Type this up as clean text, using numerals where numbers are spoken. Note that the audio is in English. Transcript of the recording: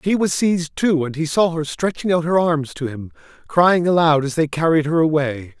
He was seized too, and he saw her stretching out her arms to him, crying aloud as they carried her away.